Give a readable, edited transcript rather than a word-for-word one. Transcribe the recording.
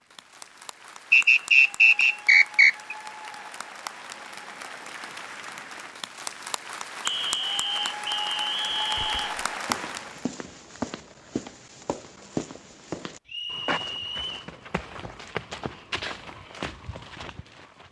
(no speech)